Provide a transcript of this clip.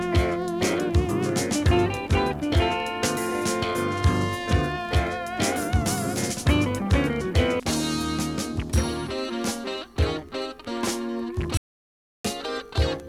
(no speech)